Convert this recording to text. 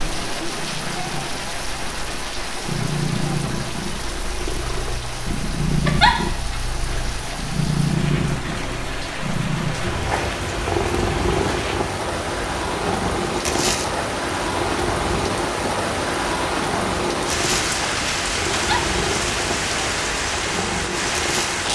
(no speech)